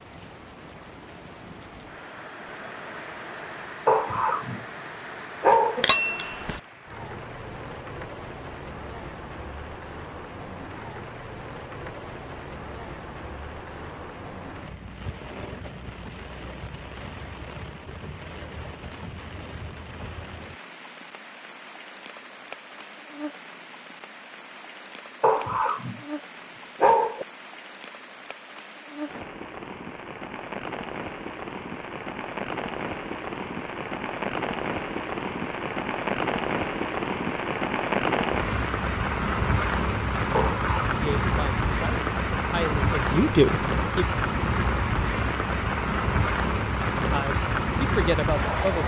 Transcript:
You do. You forget about the troubleshooting.